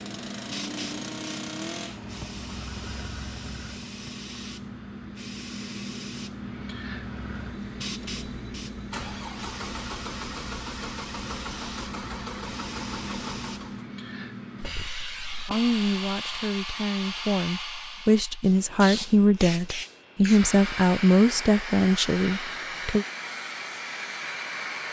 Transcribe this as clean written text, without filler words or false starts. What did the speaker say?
Longingly he watched her retiring form, wished in his heart he were dead, and himself out most deferentially took